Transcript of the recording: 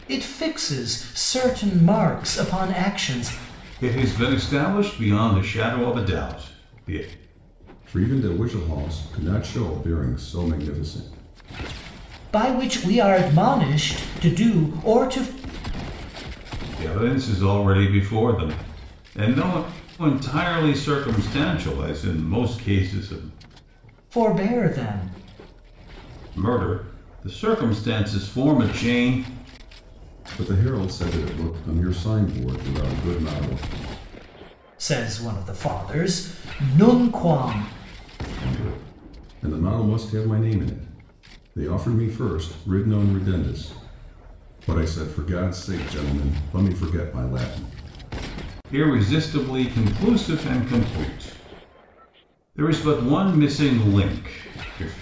It fixes certain marks upon actions. It has been established beyond the shadow of a doubt. For even the Witchelhalls could not show a bearing so magnificent. By which we are admonished to do or to... The evidence is already before them, and though entirely circumstantial, as in most cases of... Forbear then. Murder, the circumstances form a chain. But the herald said that it looked on your signboard without a good motto. Says one of the fathers, Nunquam. And the motto must have my name in it. They offered me first, Rid non ridendus. But I said, for God's sake, gentlemen, let me forget my Latin. Irresistibly conclusive and complete. There is but one missing link.